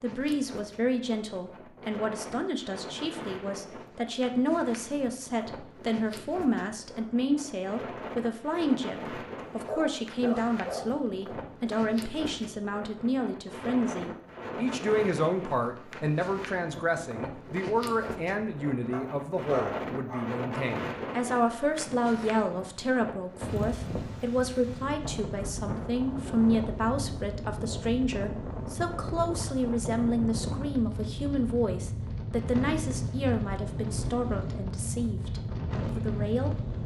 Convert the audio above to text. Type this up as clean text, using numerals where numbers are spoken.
The breeze was very gentle, and what astonished us chiefly was that she had no other sails set than her foremast and mainsail with a flying jib. Of course she came down but slowly, and our impatience amounted nearly to frenzy. Each doing his own part, and never transgressing, the order and unity of the whole would be maintained. As our first loud yell of terror broke forth, it was replied to by something from near the bowsprit of the stranger, so closely resembling the scream of a human voice that the nicest ear might have been startled and deceived. Over the rail,